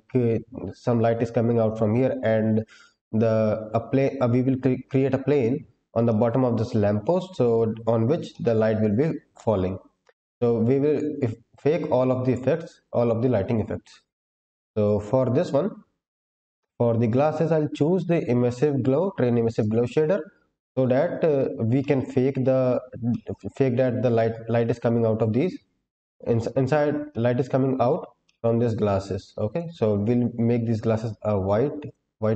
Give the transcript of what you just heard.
some light is coming out from here, and we will create a plane on the bottom of this lamppost, so on which the light will be falling. So we will fake all of the effects, all of the lighting effects. So for this one, for the glasses, I'll choose the emissive glow, train emissive glow shader, so that we can fake that the light is coming out of these inside. Light is coming out from these glasses. Okay, so we'll make these glasses white